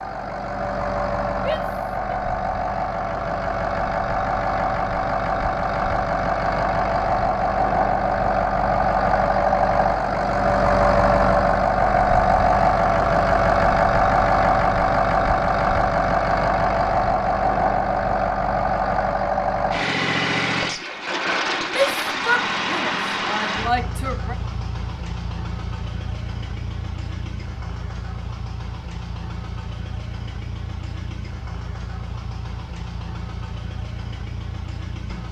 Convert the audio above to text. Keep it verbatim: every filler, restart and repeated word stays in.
(no speech)